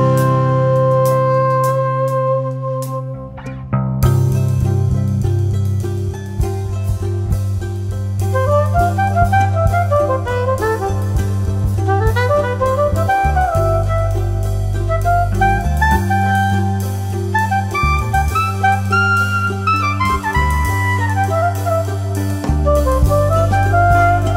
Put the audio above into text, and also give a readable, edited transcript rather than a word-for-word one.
(no speech)